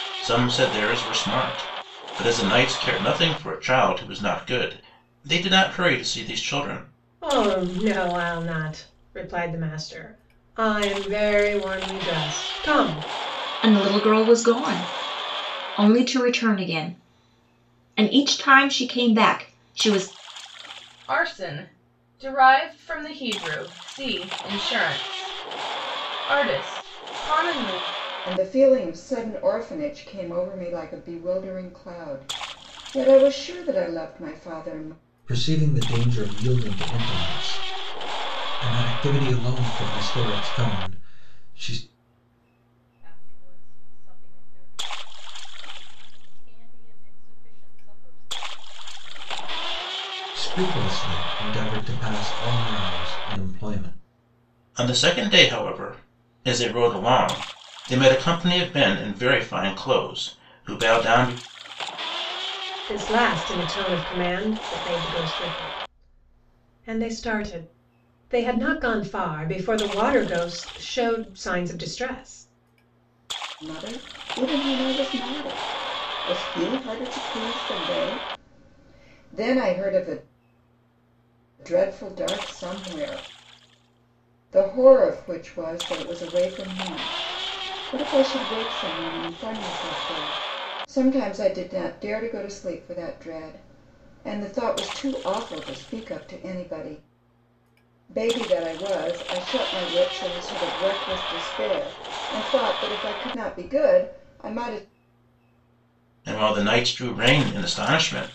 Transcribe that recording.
Some said theirs were smart, but as the knights cared nothing for a child who was not good, they did not hurry to see these children. "Oh, no, I'll not," replied the master. "I am very warmly dressed. Come." And the little girl was gone, only to return again. And each time she came back, she was arson, derived from the Hebrew, insurance. Artist, commonly. And the feeling of sudden orphanage came over me like a bewildering cloud. Yet I was sure that I loved my father and perceiving the danger of yielding to indolence, and that activity alone could restore its tone, she scrupulously endeavored to pass all her hours in employment. On the second day, however, as they rode along, they met a company of men in very fine clothes, who bowed down. This last in a tone of command that made the ghost ripple. And they started. They had not gone far before the water ghost showed signs of distress. Mother, even when I was naughty, was he harder to please than they? Then I heard of a dreadful dark somewhere, the horror of which was that it was away from him. What if I should wake someone and find myself there? Sometimes I did not dare to go to sleep for that dread, and the thought was too awful to speak of to anybody. Baby that I was, I shut my lips in a sort of reckless despair, and thought that if I could not be good, I might have... And while the knights drew rein in astonishment,